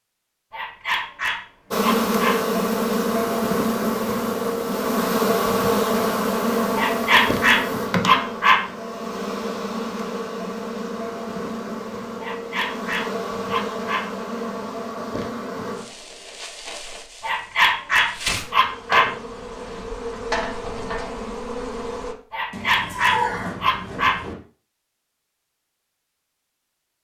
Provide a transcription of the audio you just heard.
(no speech)